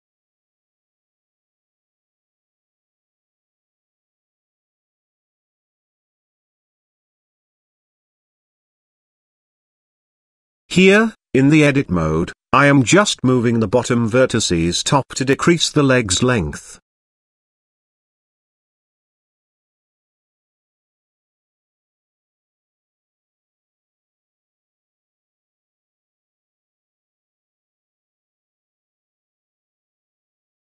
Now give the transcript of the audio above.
Here, in the edit mode, I am just moving the bottom vertices top to decrease the leg's length.